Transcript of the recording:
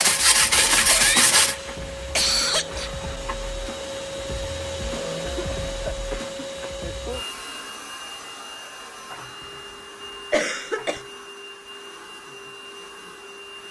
(no speech)